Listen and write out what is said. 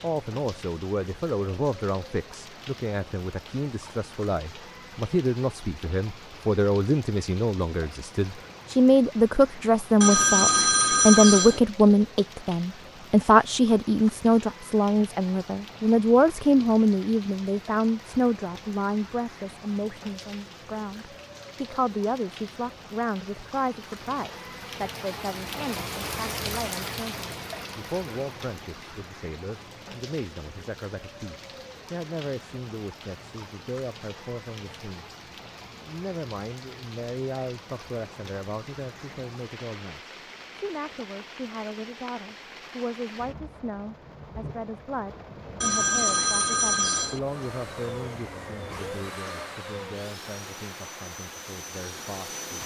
Often also the worthy fellow revolved around Fix, looking at him with a keen, distrustful eye. But he did not speak to him, for their old intimacy no longer existed. She made the cook dress them with salt, and then the wicked woman ate them, and thought she had eaten Snowdrop's lungs and liver. When the dwarves came home in the evening, they found Snowdrop lying breathless and motionless on the ground. He called the others, who flocked around with cries of surprise, fetched their 7 candles, and cast the light on Snowdrop. He formed warm friendships with the sailor, and amazed them with his acrobatic feats. They had never seen the witness since the day of her fall from the sea. Never mind, Mary, I'll talk to Alexander about it and she shall make it all nice. Soon afterwards, she had a little daughter, who was as white as snow, as red as blood, and had hair as black as ebony. The long afternoon gifts into the baby, sitting there and trying to think of something to put their vast